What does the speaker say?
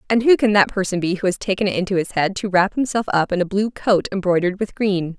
And who can that person be who has taken it into his head to wrap himself up in a blue coat embroidered with green?